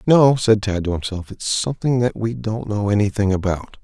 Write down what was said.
No, said Tad to himself, it's something that we don't know anything about.